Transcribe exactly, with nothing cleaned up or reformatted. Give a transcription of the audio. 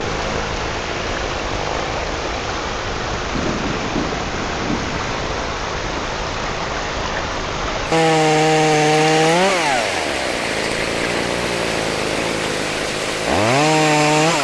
(no speech)